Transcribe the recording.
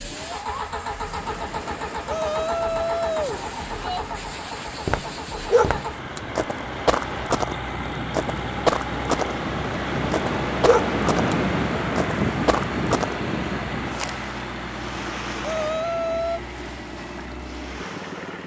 (no speech)